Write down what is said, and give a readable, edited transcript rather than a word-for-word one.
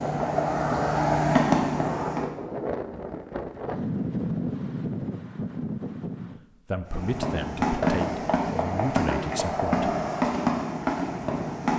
then permit them to dictate or mutilate it somewhat.